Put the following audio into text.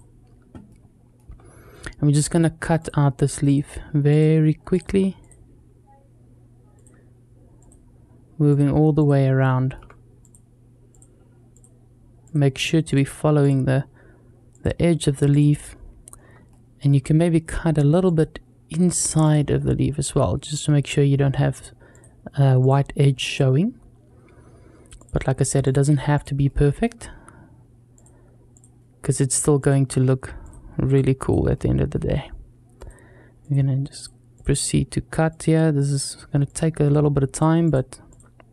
I'm just gonna cut out this leaf very quickly, moving all the way around. Make sure to be following the edge of the leaf, and you can maybe cut a little bit inside of the leaf as well, just to make sure you don't have a white edge showing. But like I said, it doesn't have to be perfect, because it's still going to look really cool at the end of the day. We're gonna just proceed to cut here. This is gonna take a little bit of time, but